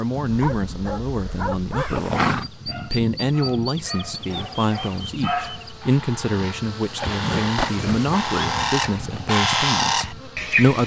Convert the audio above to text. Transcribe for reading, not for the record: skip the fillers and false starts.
are more numerous on the lower than on the upper wall, pay an annual license fee of $5 each, in consideration of which they are guaranteed a monopoly of business at their expense. No